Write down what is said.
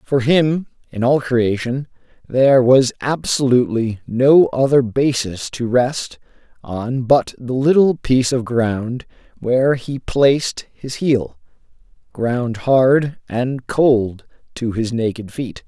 For him, in all creation, there was absolutely no other basis to rest on but the little piece of ground where he placed his heel, ground hard and cold to his naked feet.